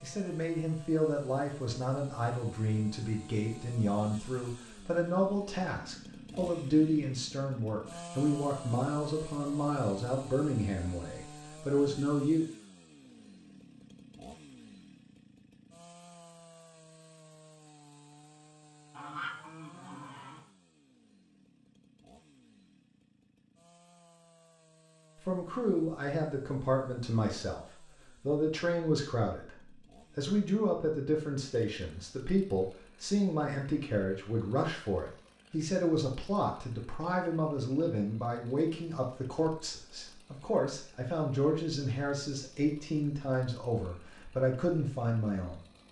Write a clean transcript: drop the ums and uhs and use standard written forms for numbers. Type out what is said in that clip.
He said it made him feel that life was not an idle dream to be gaped and yawned through, but a noble task, full of duty and stern work. And we walked miles upon miles out Birmingham way, but it was no use. From Crewe, I had the compartment to myself, though the train was crowded. As we drew up at the different stations, the people, seeing my empty carriage, would rush for it. He said it was a plot to deprive him of his living by waking up the corpses. Of course, I found George's and Harris's 18 times over, but I couldn't find my own.